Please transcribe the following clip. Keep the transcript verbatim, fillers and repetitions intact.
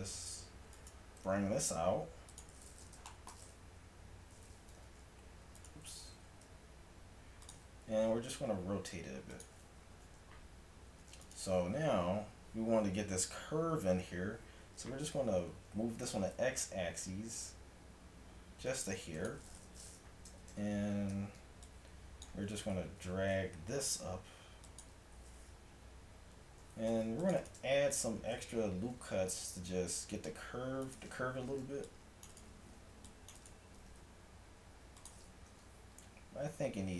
Just bring this out. Oops. And we're just going to rotate it a bit. So now we want to get this curve in here. So we're just going to move this on the x-axis just to here. And we're just going to drag this up. And we're going to add some extra loop cuts to just get the curve, the curve a little bit. I think it needs